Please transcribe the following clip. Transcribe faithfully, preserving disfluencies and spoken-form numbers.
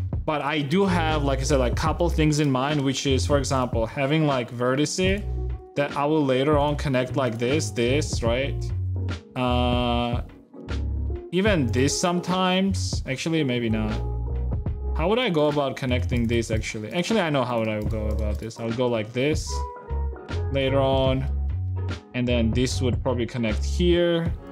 But I do have, like I said, like a couple things in mind, which is, for example, having like vertice that I will later on connect like this, this, right? Uh, even this sometimes. Actually, maybe not. How would I go about connecting this actually? Actually, I know how would I go about this. I would go like this later on. And then this would probably connect here.